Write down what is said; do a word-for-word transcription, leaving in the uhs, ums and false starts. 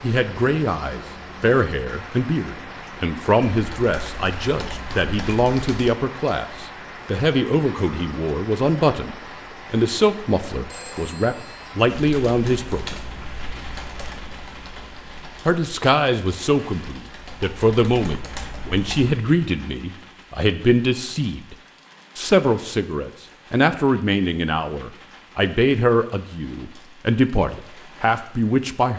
He had gray eyes, fair hair, and beard, and from his dress I judged that he belonged to the upper class. The heavy overcoat he wore was unbuttoned, and a silk muffler was wrapped lightly around his throat. Her disguise was so complete that for the moment when she had greeted me, I had been deceived. Several cigarettes, and after remaining an hour, I bade her adieu and departed, half bewitched by